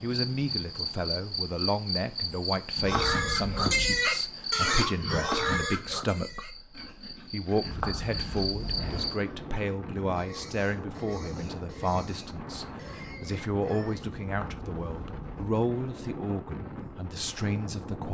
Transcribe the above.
He was a meagre little fellow, with a long neck and a white face and sunken cheeks, a pigeon breast and a big stomach. He walked with his head forward and his great pale blue eyes staring before him into the far distance, as if he were always looking out of the world. The roll of the organ and the strains of the choir